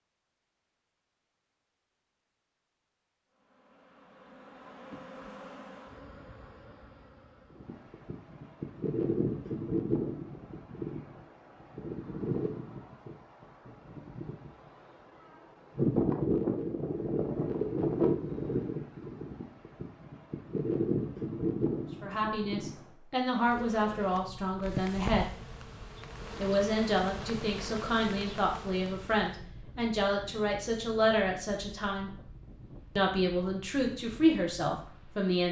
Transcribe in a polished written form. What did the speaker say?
For happiness, and the heart was after all stronger than the head. It was angelic to think so kindly and thoughtfully of a friend, angelic to write such a letter at such a time, not be able in truth to free herself from the